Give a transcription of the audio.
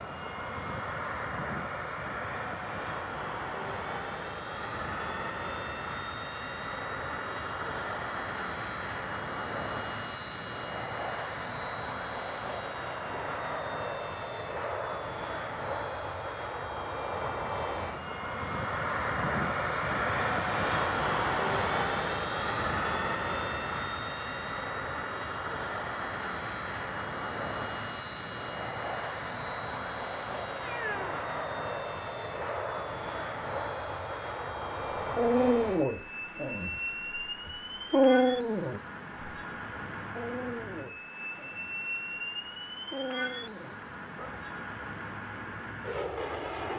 (no speech)